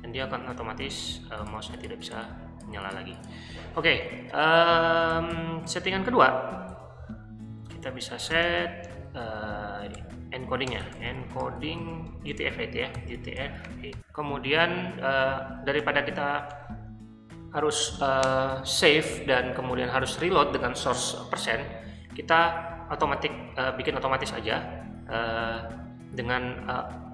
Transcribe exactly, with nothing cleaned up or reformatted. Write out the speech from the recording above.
dan dia akan otomatis uh, mouse-nya tidak bisa menyala lagi. Oke, okay, um, settingan kedua kita bisa set uh, encodingnya, encoding U T F eight ya, U T F eight. Kemudian uh, daripada kita harus uh, save dan kemudian harus reload dengan source persen, kita otomatis uh, bikin otomatis aja uh, dengan uh,